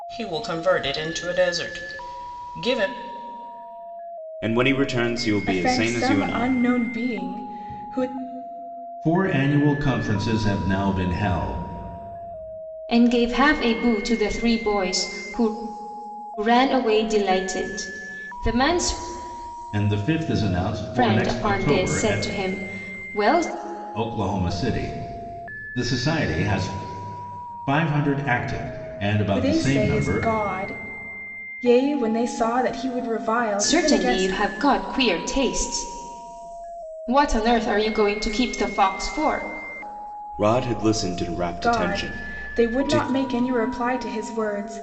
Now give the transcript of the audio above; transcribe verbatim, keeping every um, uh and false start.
He will convert it into a desert. Give him... And when he returns, he will be as sane as you and I. Unknown being who... Four annual conferences have now been held. And gave half a boo to the three boys, who ran away delighted. The man's... And the fifth is announced for friend next upon October this said to him, well... Oklahoma City. The society has five hundred active, and about the same number... God. Yea, when they saw that he would revile... Certainly you have got queer tastes. What on earth are you going to keep the fox for? Rod had listened in rapt God. attention. They would not make any reply to his words.